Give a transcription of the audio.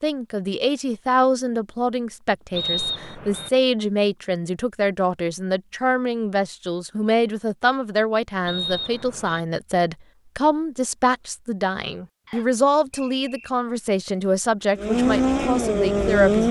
Think of the 80,000 applauding spectators, the sage matrons who took their daughters, and the charming vestals who made with the thumb of their white hands the fatal sign that said, "Come, dispatch the dying." He resolved to lead the conversation to a subject which might possibly clear up his